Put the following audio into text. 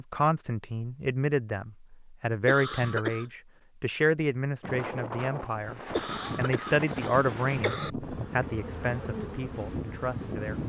Constantine admitted them, at a very tender age, to share the administration of the empire, and they studied the art of reigning at the expense of the people entrusted to their